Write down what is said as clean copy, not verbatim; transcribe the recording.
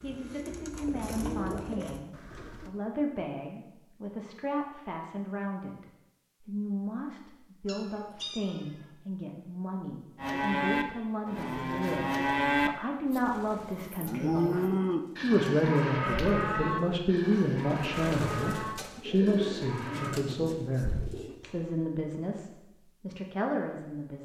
He exhibited to Madame Fontaine a leather bag with a strap fastened round it. You must build up fame and get money and go to London to live. I do not love this country. She was ready enough to work, but it must be real, not shadow. She must see and consult Mary. Is in the business. Mr. Keller is in the business.